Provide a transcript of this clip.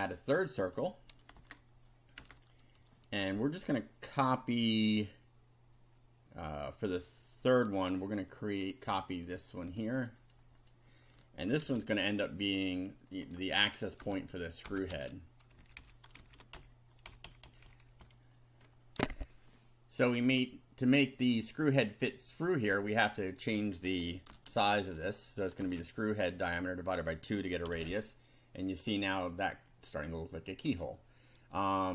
add a third circle. And we're just going to copy, for the third one, we're going to copy this one here. And this one's going to end up being the access point for the screw head. So to make the screw head fit through here, we have to change the size of this. So it's going to be the screw head diameter divided by 2 to get a radius. And you see now that starting to look like a keyhole.